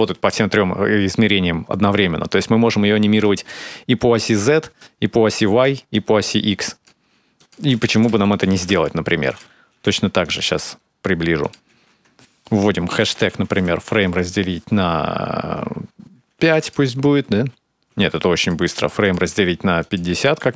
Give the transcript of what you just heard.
работает по всем 3 измерениям одновременно. То есть мы можем ее анимировать и по оси Z, и по оси Y, и по оси X. И почему бы нам это не сделать, например? Точно так же сейчас приближу. Вводим хэштег, например, фрейм разделить на 5 пусть будет, да? Нет, это очень быстро. Фрейм разделить на 50, как